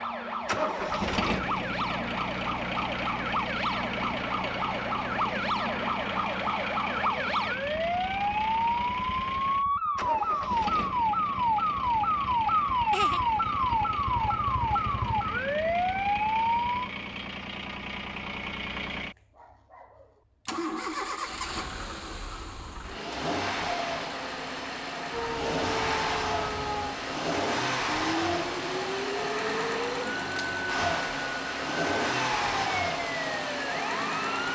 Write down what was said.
(no speech)